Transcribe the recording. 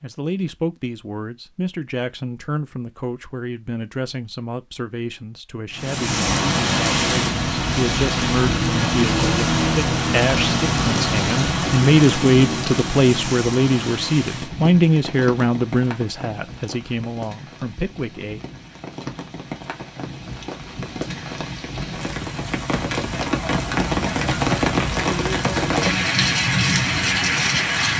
As the lady spoke these words, Mr. Jackson turned from the coach where he had been addressing some observations to a shabby who had just emerged from the vehicle with a thick ash stick in his hand, and made his way to the place where the ladies were seated, winding his hair round the brim of his hat as he came along. "From Pickwick, eh?"